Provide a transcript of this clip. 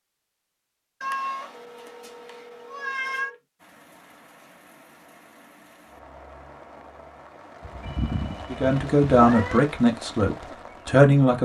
Began to go down a breakneck slope, turning like